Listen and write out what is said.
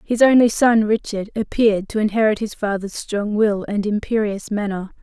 His only son Richard appeared to inherit his father's strong will and imperious manner,